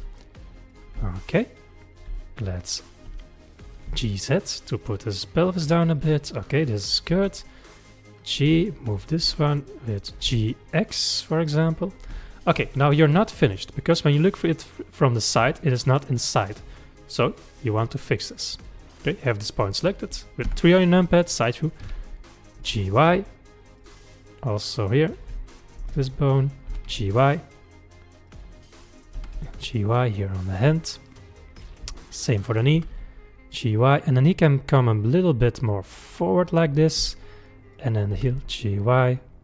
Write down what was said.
Okay, let's GZ to put his pelvis down a bit. Okay, this is good. G, move this one with GX, for example. Okay, now you're not finished, because when you look for it from the side, it is not inside. So you want to fix this. Okay, you have this point selected with 3 on your numpad, side view, GY. Also here, this bone, GY. GY here on the hand. Same for the knee. GY, and the knee can come a little bit more forward like this. And then the heel, GY.